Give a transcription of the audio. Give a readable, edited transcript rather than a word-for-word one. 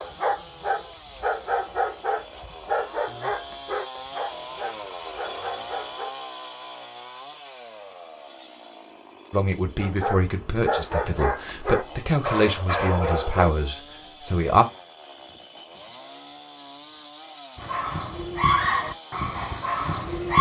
Long it would be before he could purchase the fiddle, but the calculation was beyond his powers, so he asked